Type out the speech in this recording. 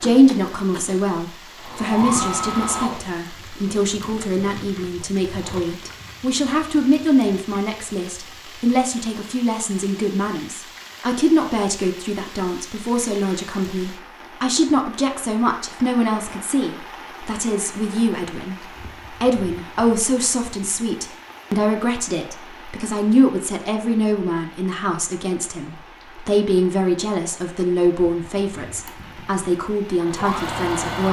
Jane did not come off so well, for her mistress did not speak to her until she called her in that evening to make her toilet. "We shall have to omit your name from our next list, unless you take a few lessons in good manners." I could not bear to go through that dance before so large a company. I should not object so much if no one else could see. That is, with you, Edwin. Edwin, oh, so soft and sweet, and I regretted it, because I knew it would set every nobleman in the house against him, they being very jealous of the low-born favourites, as they called the untitled friends of royalty.